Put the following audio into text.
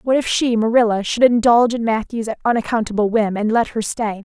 What if she, Marilla, should indulge in Matthew's unaccountable whim and let her stay?